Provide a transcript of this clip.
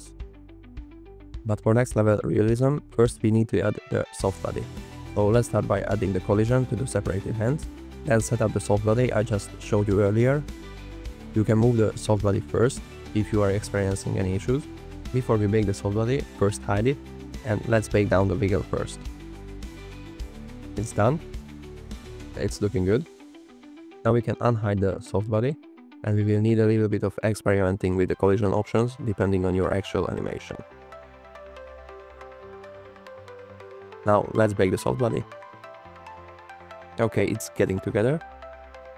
But for next level realism, first we need to add the soft body. So let's start by adding the collision to the separated hands, then set up the soft body I just showed you earlier. You can move the soft body first if you are experiencing any issues. Before we bake the soft body, first hide it, and let's bake down the wiggle first. It's done. It's looking good. Now we can unhide the soft body, and we will need a little bit of experimenting with the collision options depending on your actual animation. Now let's bake the soft body. Okay, it's getting together.